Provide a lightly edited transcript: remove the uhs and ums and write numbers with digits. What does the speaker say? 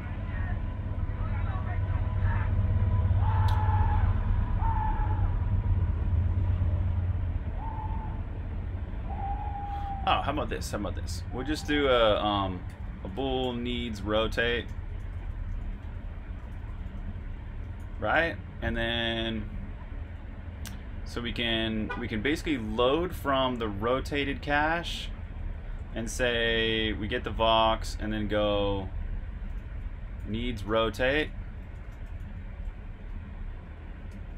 Oh, how about this? How about this? We'll just do a bull needs rotate, right? And then so we can basically load from the rotated cache and say we get the Vox and then go needs rotate.